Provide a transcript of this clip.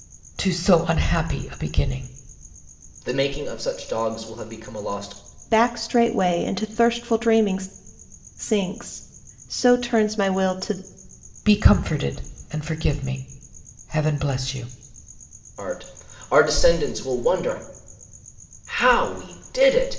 to so unhappy a beginning. The making of such dogs will have become a lost. Back straightway into thirstful dreaming sinks. So turns my will to... Be comforted and forgive me. Heaven bless you. Art. Our descendants will wonder how we did it.